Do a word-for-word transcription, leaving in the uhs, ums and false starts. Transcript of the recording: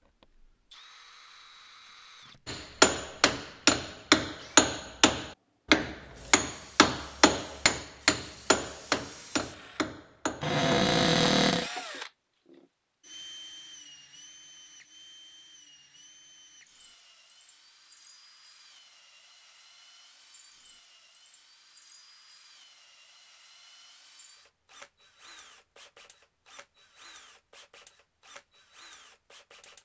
(no speech)